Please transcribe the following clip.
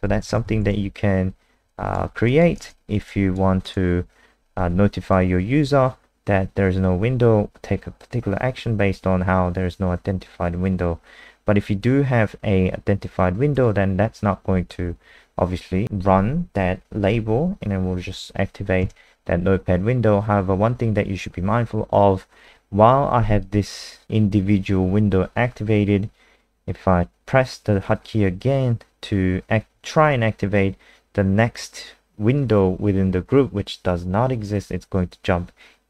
So that's something that you can create if you want to notify your user that there's no window, take a particular action based on how there's no identified window. But if you do have a identified window, then that's not going to obviously run that label, and then we'll just activate that notepad window. However, one thing that you should be mindful of, while I have this individual window activated, if I press the hotkey again to try and activate the next window within the group which does not exist, it's going to jump